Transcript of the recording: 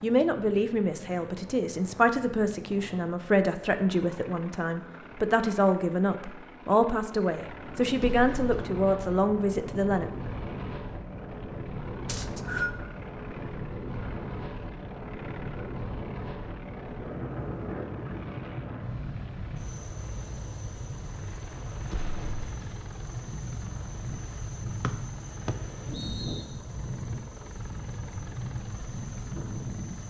You may not believe me, Miss Hale, but it is, in spite of the persecution I'm afraid I threatened you with at one time. But that is all given up, all passed away." So she began to look towards a long visit to the Lennox.